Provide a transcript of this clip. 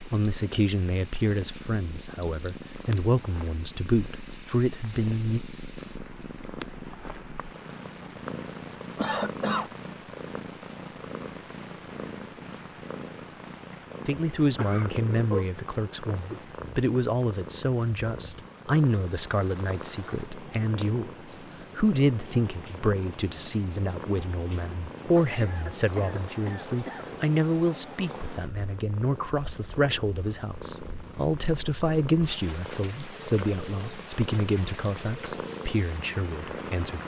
On this occasion they appeared as friends, however, and welcome ones to boot, for it had been Faintly through his mind came memory of the clerk's warning, but it was all of it so unjust. I know the Scarlet Knight's secret, and yours. Who did think it brave to deceive and outwit an old man? 'Fore heaven," said Robin furiously, "I never will speak with that man again, nor cross the threshold of his house." "I'll testify against you, Excellence," said the outlaw, speaking again to Carfax. "Peer and Sherwood," answered